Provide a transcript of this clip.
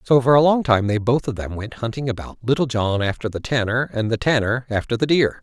So for a long time, both of them went hunting about, Little John after the tanner and the tanner after the deer.